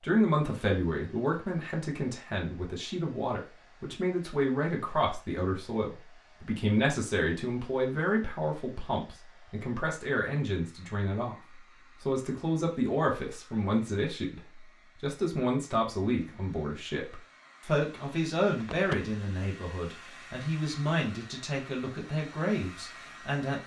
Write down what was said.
During the month of February, the workmen had to contend with a sheet of water, which made its way right across the outer soil. It became necessary to employ very powerful pumps and compressed air engines to drain it off, so as to close up the orifice from whence it issued, just as one stops a leak on board a ship. Folk of his own buried in the neighbourhood, and he was minded to take a look at their graves, and at